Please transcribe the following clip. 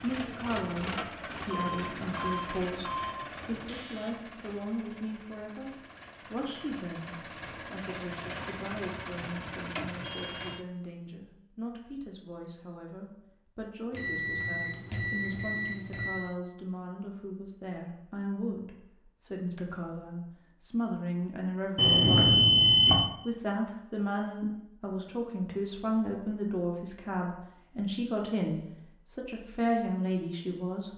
Mr. Carlyle," he added, after a pause, "is this life to go on with me forever?" "Was she, then?" uttered Richard, beguiled for an instant by a thought of his own danger. Not Peter's voice, however, but Joyce's was heard, in response to Mr. Carlyle's demand of who was there. "I would," said Mr. Carlyle, smothering an irreverent laugh. With that, the man I was talking to swung open the door of his cab, and she got in. Such a fair young lady she was!